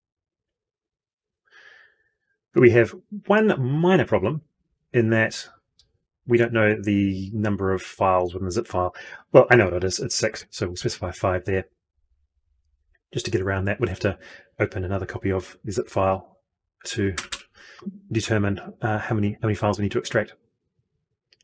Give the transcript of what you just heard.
But we have one minor problem in that we don't know the number of files within the zip file. Well, I know what it is. It's 6, so we'll specify 5 there. Just to get around that, we'd have to open another copy of the zip file to determine how many files we need to extract.